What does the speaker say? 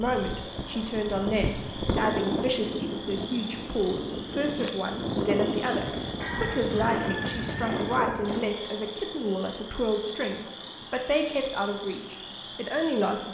moment, she turned on them, diving viciously with her huge paws, first at one, then at the other. Quick as lightning, she struck right and left as a kitten will at a twirled string, but they kept out of reach. It only lasted